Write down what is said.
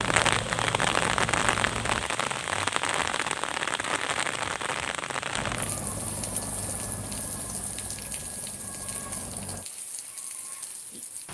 (no speech)